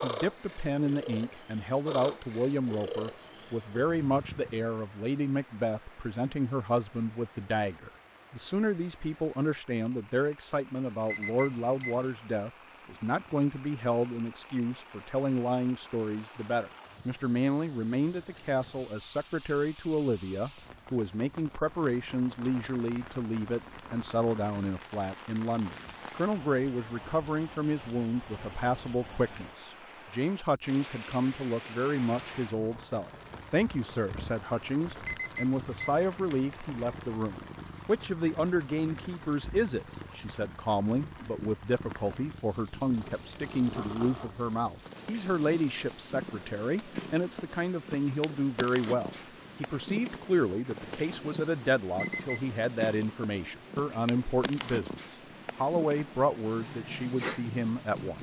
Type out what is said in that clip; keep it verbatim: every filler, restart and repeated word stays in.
He dipped the pen in the ink and held it out to William Roper with very much the air of Lady Macbeth presenting her husband with the dagger. The sooner these people understand that their excitement about Lord Loudwater's death is not going to be held an excuse for telling lying stories, the better. Mister Manley remained at the castle as secretary to Olivia, who was making preparations leisurely to leave it and settle down in a flat in London. Colonel Grey was recovering from his wound with a passable quickness. James Hutchings had come to look very much his old self. "Thank you, sir," said Hutchings, and with a sigh of relief he left the room. "Which of the under gamekeepers is it?" she said calmly, but with difficulty, for her tongue kept sticking to the roof of her mouth. "He's her ladyship's secretary, and it's the kind of thing he'll do very well." He perceived clearly that the case was at a deadlock till he had that information. Her unimportant business. Holloway brought word that she would see him at once.